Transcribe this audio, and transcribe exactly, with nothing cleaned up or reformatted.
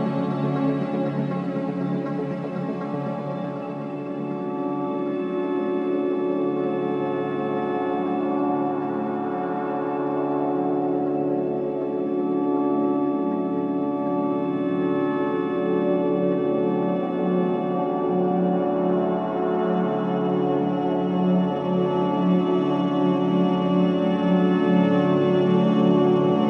(no speech)